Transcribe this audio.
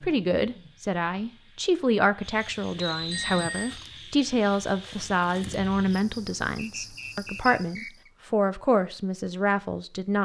"Pretty good," said I. "Chiefly architectural drawings, however. Details of facades and ornamental designs. Apartment." For, of course, Mrs. Raffles did not